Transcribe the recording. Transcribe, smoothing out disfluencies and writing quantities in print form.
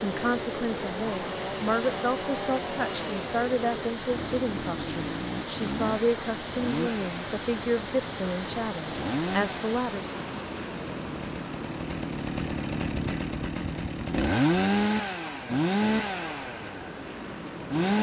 In consequence of this, Margaret felt herself touched and started up into a sitting posture. She saw the accustomed room, the figure of Dixon and Chatham, as the latter.